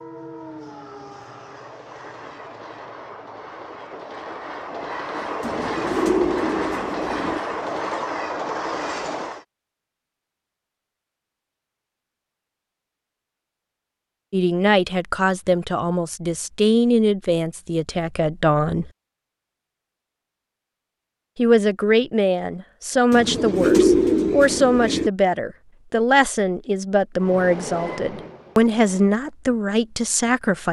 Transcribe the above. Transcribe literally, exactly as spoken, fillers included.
Meeting night had caused them to almost disdain in advance the attack at dawn. He was a great man, so much the worse, or so much the better. The lesson is but the more exalted. One has not the right to sacrifice